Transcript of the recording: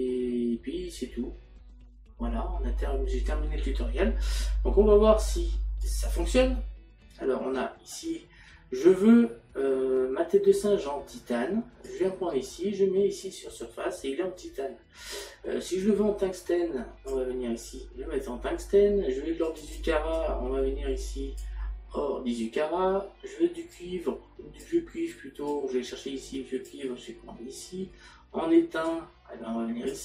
Et puis c'est tout. Voilà, j'ai terminé le tutoriel. Donc on va voir si ça fonctionne. Alors on a ici, je veux ma tête de singe en titane. Je viens prendre ici, je mets ici sur surface et il est en titane. Si je le veux en tungstène, on va venir ici, je vais mettre en tungstène. Je veux de l'or 18 carats, on va venir ici, or 18 carats. Je veux du cuivre, du vieux cuivre plutôt, je vais chercher ici le vieux cuivre, je vais prendre ici. En étain, on va venir ici.